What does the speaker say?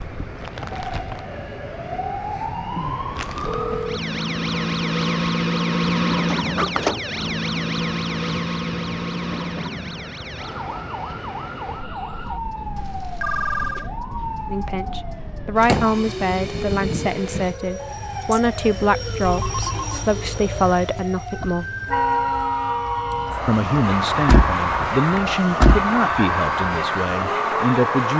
Pinch. The right arm was bared, the lancet inserted. 1 or 2 black drops sluggishly followed, and nothing more. From a human standpoint, the nation could not be helped in this way, and that the